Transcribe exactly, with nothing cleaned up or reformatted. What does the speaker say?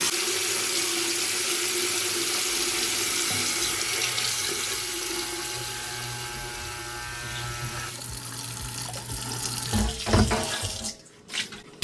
(no speech)